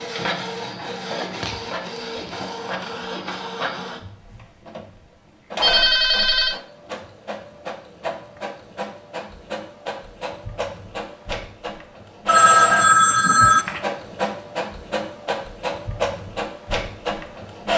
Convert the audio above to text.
(no speech)